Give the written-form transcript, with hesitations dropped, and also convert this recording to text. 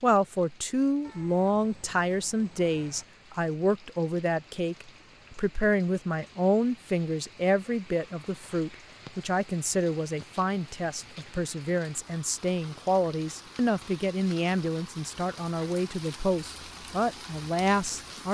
Well, for 2 long, tiresome days, I worked over that cake, preparing with my own fingers every bit of the fruit, which I consider was a fine test of perseverance and staying qualities, enough to get in the ambulance and start on our way to the post. But, alas,